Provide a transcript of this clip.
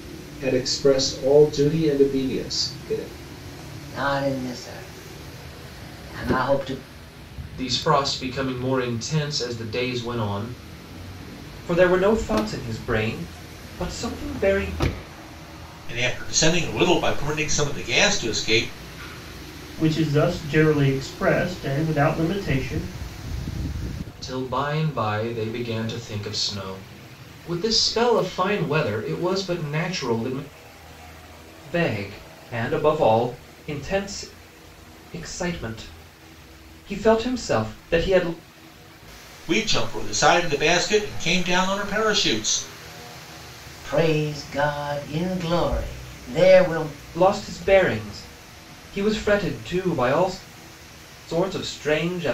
had expressed all duty and obedience. No, I didn't miss that. And I hope to... These frosts becoming more intense as the days went on. For there were no thoughts in his brain, but something very... And after descending a little by permitting some of the gas to escape, which is thus generally expressed and without limitation, till by and by they began to think of snow. With this spell of fine weather, it was but natural that vague, and above all, intense excitement. He felt himself that he had... We jumped over the side of the basket and came down on our parachutes. Praise God in glory. There will... Lost his bearings. He was fretted, too, by all sorts of strange